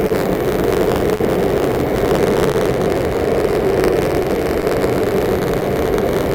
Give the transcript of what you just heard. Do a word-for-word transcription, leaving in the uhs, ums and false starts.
(no speech)